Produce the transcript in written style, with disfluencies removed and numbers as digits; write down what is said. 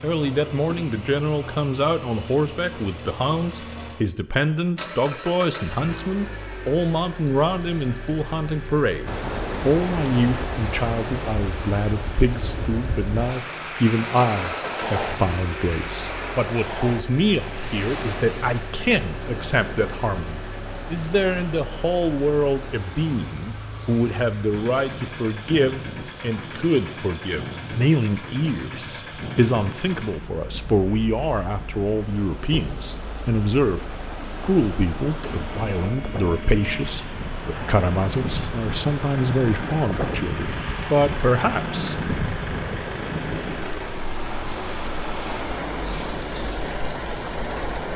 Early that morning the general comes out on horseback with the hounds, his dependents, dog boys and huntsmen, all mounting round him in full hunting parade. All my youth and childhood I was glad of pig's food, but now even I have found grace. But what pulls me off here is that I can't accept that harmony. Is there in the whole world a being who would have the right to forgive and could forgive? Nailing ears is unthinkable for us, for we are, after all, Europeans. And observe, cruel people, the violent, the rapacious, the Karamazovs are sometimes very fond of children. But perhaps